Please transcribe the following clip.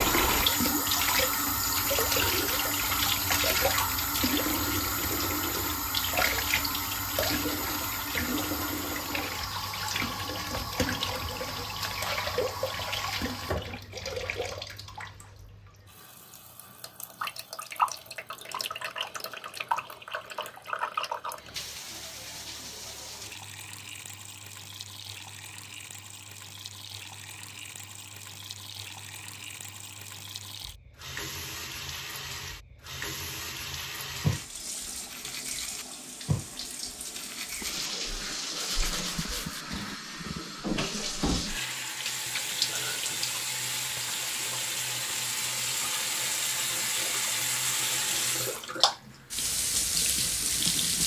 (no speech)